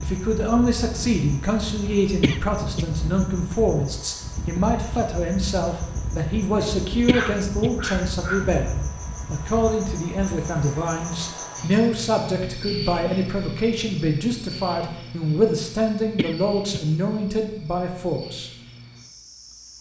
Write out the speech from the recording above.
If he could only succeed in conciliating the Protestant nonconformists, he might flatter himself that he was secure against all chance of rebellion. According to the Anglican divines, no subject could by any provocation be justified in withstanding the Lord's Anointed by force.